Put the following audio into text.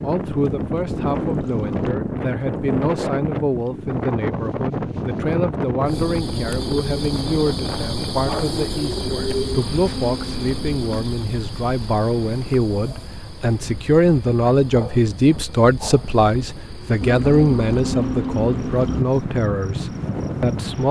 All through the first half of the winter, there had been no sign of a wolf in the neighborhood, the trail of the wandering caribou having lured them far to the eastward, to Blue Fox sleeping warm in his dry burrow when he would, and secure in the knowledge of his deep-stored supplies, the gathering menace of the cold brought no terrors. That small